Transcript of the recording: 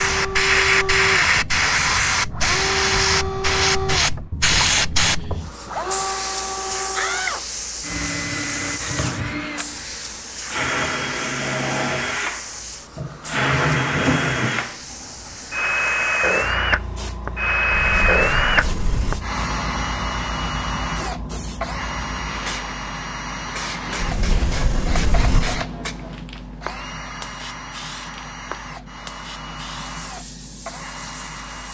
(no speech)